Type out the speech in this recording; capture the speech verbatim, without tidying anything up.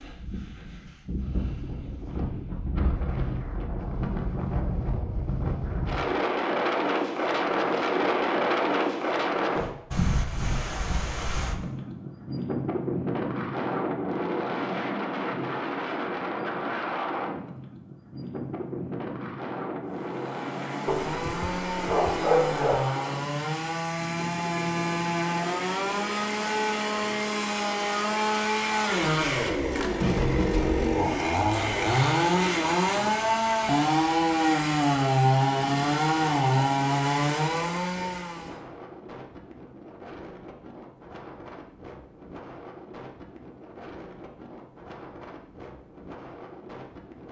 (no speech)